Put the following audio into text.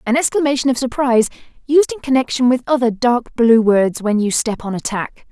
an exclamation of surprise used in connection with other dark blue words when you step on a tack.